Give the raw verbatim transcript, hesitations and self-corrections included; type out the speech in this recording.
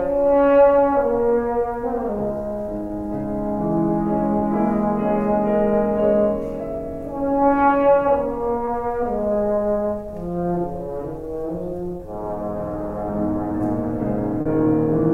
(no speech)